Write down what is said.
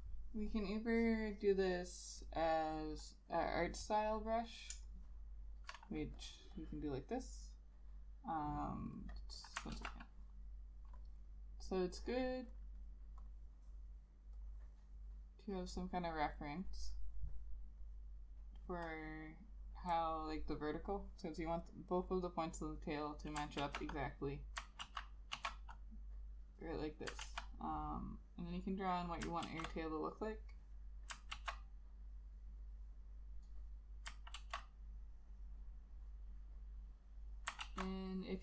We can either do this as an art style brush, which we can do like this. 1 second. So it's good to have some kind of reference for how, like, the vertical, since you want both of the points of the tail to match up exactly, right, like this. And then you can draw in what you want your tail to look like. And if